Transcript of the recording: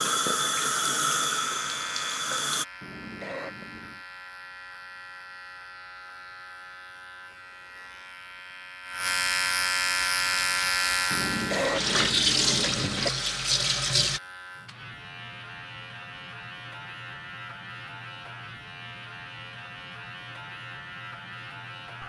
(no speech)